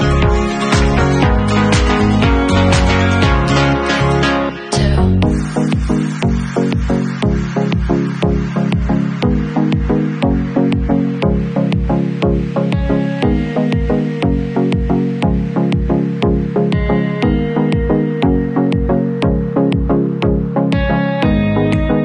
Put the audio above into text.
(no speech)